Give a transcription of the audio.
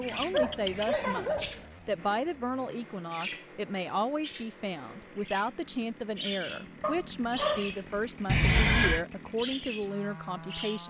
will only say thus much, that by the vernal equinox it may always be found, without the chance of an error, which must be the first month of the year according to the lunar computation.